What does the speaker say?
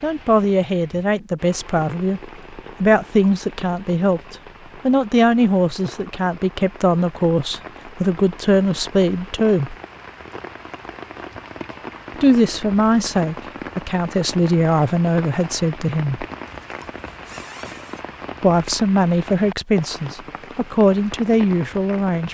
Don't bother your head, it ain't the best part of you, about things that can't be helped. We're not the only horses that can't be kept on the course with a good turn of speed too. Do this for my sake, the Countess Lydia Ivanova had said to him. Wife some money for her expenses, according to their usual arrangement.